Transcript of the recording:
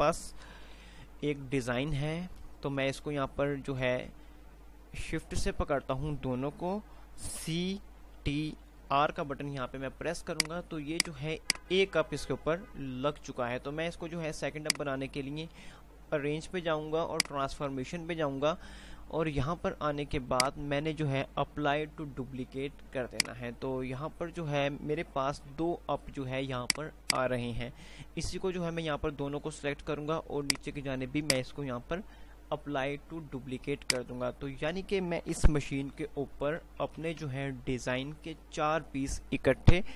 पास एक डिज़ाइन है, तो मैं इसको यहाँ पर जो है शिफ्ट से पकड़ता हूँ दोनों को, CTR का बटन यहाँ पे मैं प्रेस करूँगा तो ये जो है 1 कप इसके ऊपर लग चुका है। तो मैं इसको जो है सेकंड अप बनाने के लिए अरेंज पे जाऊँगा और ट्रांसफॉर्मेशन पे जाऊँगा, और यहाँ पर आने के बाद मैंने जो है अप्लाई टू डुप्लीकेट कर देना है। तो यहाँ पर जो है मेरे पास 2 अप जो है यहाँ पर आ रहे हैं, इसी को जो है मैं यहाँ पर दोनों को सिलेक्ट करूँगा और नीचे की जानिब भी मैं इसको यहाँ पर अप्लाई टू डुप्लीकेट कर दूंगा। तो यानी कि मैं इस मशीन के ऊपर अपने जो है डिज़ाइन के 4 पीस इकट्ठे